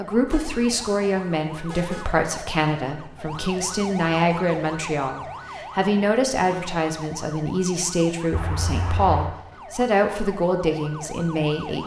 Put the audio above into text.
A group of 70 young men from different parts of Canada, from Kingston, Niagara, and Montreal, having noticed advertisements of an easy stage route from St. Paul, set out for the gold diggings in May